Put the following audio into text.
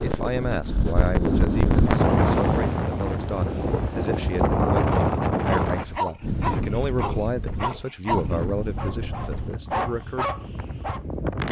If I am asked why I was as eager to suddenly celebrate my miller's daughter, as if she had been a young lady in the higher ranks of life, I can only reply that no such view of our relative positions as this ever occurred to me.